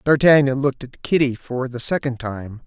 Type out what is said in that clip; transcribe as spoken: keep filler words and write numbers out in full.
D'Artagnan looked at Kitty for the second time.